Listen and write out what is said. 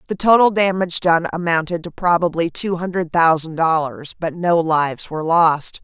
The total damage done amounted to probably $200,000, but no lives were lost.